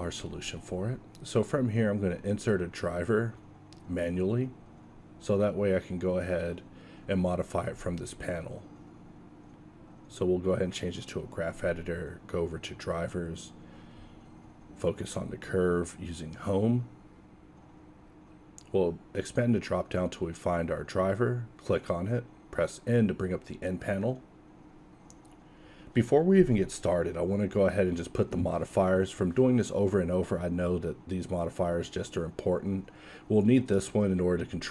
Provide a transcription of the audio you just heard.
our solution for it. So from here, I'm going to insert a driver manually, so that way I can go ahead and modify it from this panel. So we'll go ahead and change this to a graph editor, go over to drivers, focus on the curve using home. We'll expand the drop down till we find our driver, click on it, press N to bring up the N panel. Before we even get started, I want to go ahead and just put the modifiers. From doing this over and over, I know that these modifiers just are important. We'll need this one in order to control